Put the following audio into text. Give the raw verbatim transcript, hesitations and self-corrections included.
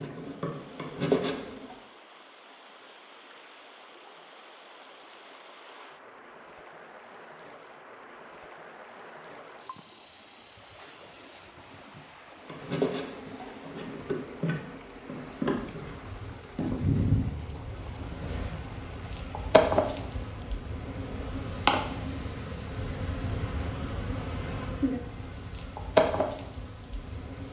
Udah.